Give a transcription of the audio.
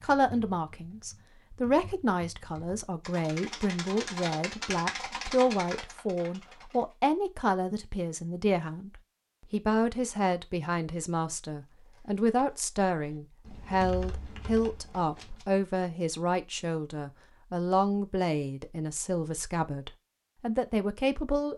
Colour and markings. The recognised colours are grey, brindle, red, black, pure white, fawn, or any colour that appears in the deerhound. He bowed his head behind his master, and without stirring, held, hilt up, over his right shoulder, a long blade in a silver scabbard, and that they were capable